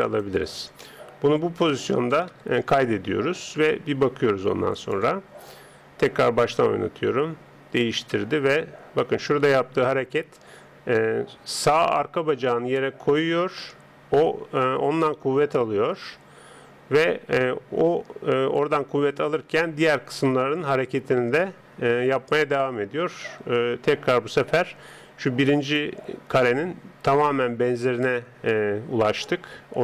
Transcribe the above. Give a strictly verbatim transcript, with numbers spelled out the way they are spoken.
alabiliriz. Bunu bu pozisyonda kaydediyoruz ve bir bakıyoruz ondan sonra. Tekrar baştan oynatıyorum. Değiştirdi ve bakın şurada yaptığı hareket sağ arka bacağını yere koyuyor. O ondan kuvvet alıyor. Ve o oradan kuvvet alırken diğer kısımların hareketini de yapmaya devam ediyor. Tekrar bu sefer şu birinci karenin tamamen benzerine ulaştık.